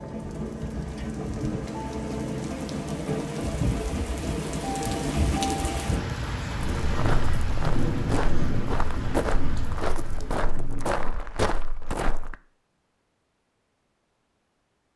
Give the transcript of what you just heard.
(no speech)